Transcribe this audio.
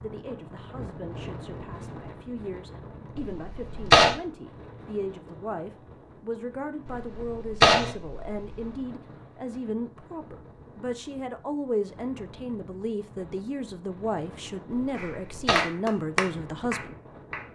that the age of the husband should surpass by a few years, even by 15 or 20, the age of the wife, was regarded by the world as admissible, and indeed as even proper. But she had always entertained the belief that the years of the wife should never exceed in number those of the husband.